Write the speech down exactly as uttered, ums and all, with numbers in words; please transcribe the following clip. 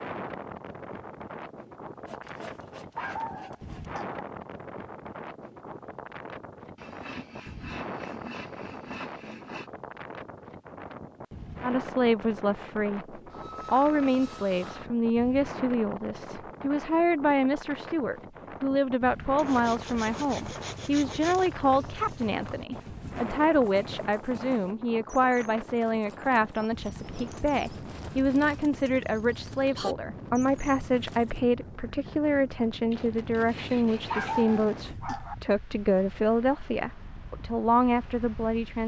Not a slave was left free. All remained slaves, from the youngest to the oldest. He was hired by a Mister Stewart, who lived about twelve miles from my home. He was generally called Captain Anthony, a title which, I presume, he acquired by sailing a craft on the Chesapeake Bay. He was not considered a rich slaveholder. On my passage I paid particular attention to the direction which the steamboats took to go to Philadelphia. Till long after the bloody trans